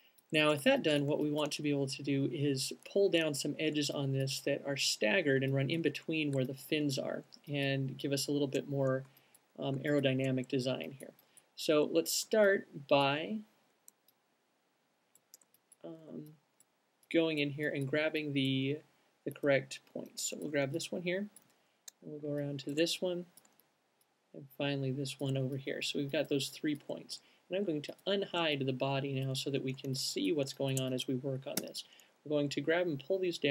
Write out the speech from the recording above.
Now with that done, what we want to be able to do is pull down some edges on this that are staggered and run in between where the fins are and give us a little bit more aerodynamic design here. So let's start by going in here and grabbing the correct points. So we'll grab this one here, and we'll go around to this one, and finally this one over here. So we've got those 3 points. And I'm going to unhide the body now so that we can see what's going on as we work on this. We're going to grab and pull these down.